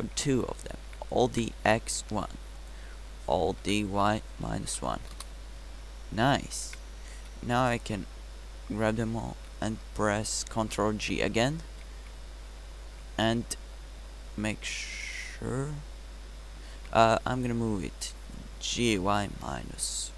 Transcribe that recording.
or 2 of them. All dx 1, all dy minus 1. Nice. Now I can grab them all and press Ctrl G again and make sure I'm gonna move it gy minus